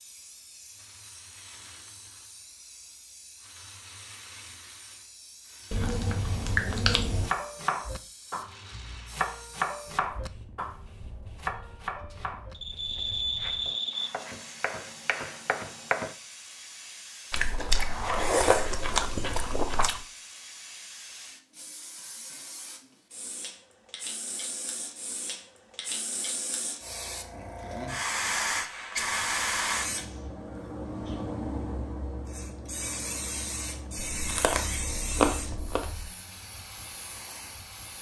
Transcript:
(no speech)